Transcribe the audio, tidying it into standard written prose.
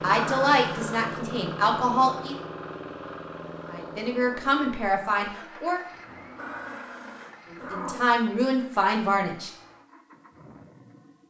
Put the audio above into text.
iDelight does not contain alcohol, vinegar, common paraffine, or in time ruin fine varnish.